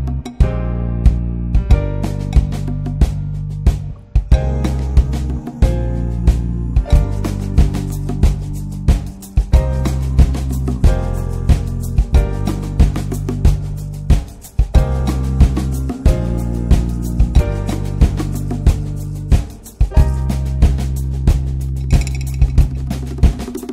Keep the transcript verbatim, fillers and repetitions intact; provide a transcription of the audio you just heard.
(no speech)